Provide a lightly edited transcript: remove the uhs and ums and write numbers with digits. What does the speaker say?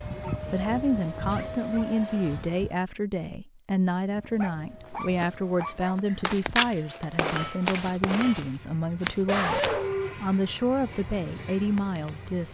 But having them constantly in view day after day and night after night, we afterwards found them to be fires that had been kindled by the Indians among the tulares, on the shore of the bay 80 miles distant.